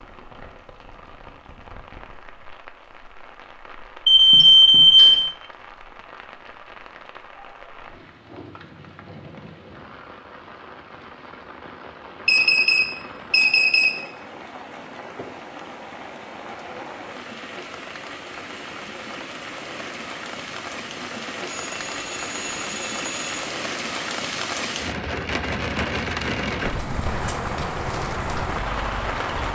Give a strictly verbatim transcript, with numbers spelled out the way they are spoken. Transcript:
(no speech)